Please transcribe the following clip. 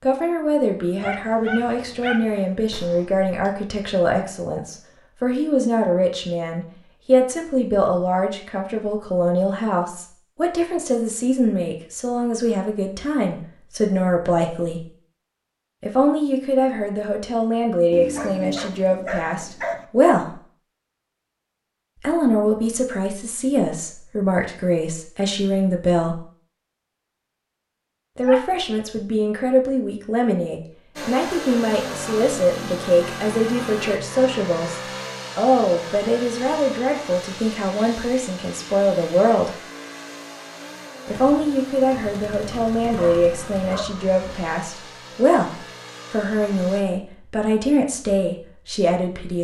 Governor Weatherby had harbored no extraordinary ambition regarding architectural excellence, for he was not a rich man. He had simply built a large, comfortable colonial house. "What difference does the season make, so long as we have a good time?" said Nora blithely. If only you could have heard the hotel landlady exclaim as she drove past, "Well!" "Eleanor will be surprised to see us," remarked Grace as she rang the bell. The refreshments would be incredibly weak lemonade, and I think we might solicit the cake as they do for church sociables. Oh, but it is rather dreadful to think how one person can spoil the world. If only you could have heard the hotel landlady exclaim as she drove past, "Well!" for hurrying away, "but I daren't stay," she added piteously.